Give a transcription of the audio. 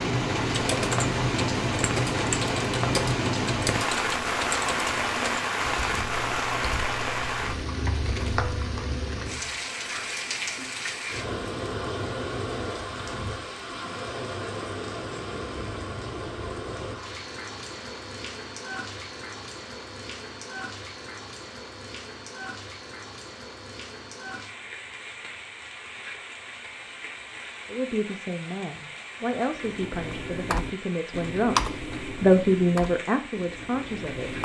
It would be the same man. Why else is he punished for the fact he commits when drunk, though he be never afterwards conscious of it?